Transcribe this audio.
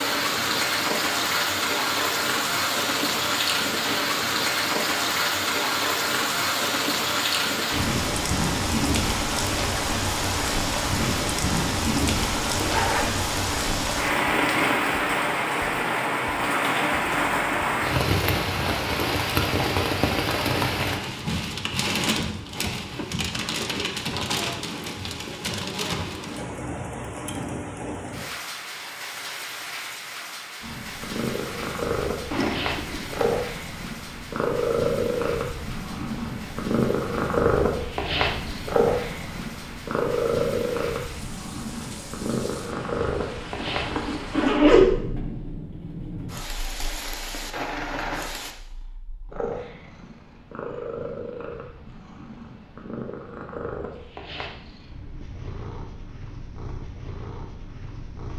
(no speech)